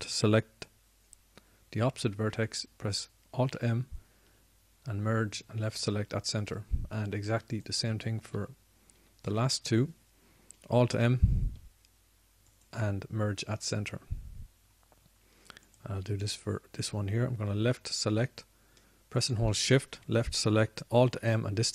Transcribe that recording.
To select the opposite vertex, press Alt-M and merge and left select at center. And exactly the same thing for the last two. Alt-M and merge at center. I'll do this for this one here. I'm going to left select, press and hold Shift, left select, Alt-M, and this